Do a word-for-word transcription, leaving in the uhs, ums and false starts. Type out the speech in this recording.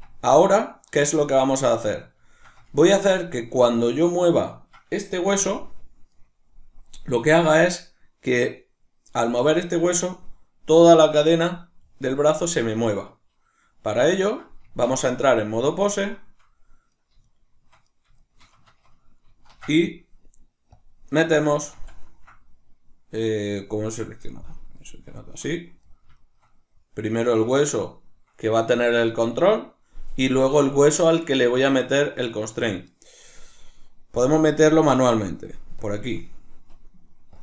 Ahora, ¿qué es lo que vamos a hacer? Voy a hacer que cuando yo mueva este hueso, lo que haga es que al mover este hueso, toda la cadena del brazo se me mueva. Para ello, vamos a entrar en modo pose y metemos, eh, como he seleccionado, he seleccionado así, primero el hueso que va a tener el control y luego el hueso al que le voy a meter el constraint. Podemos meterlo manualmente, por aquí.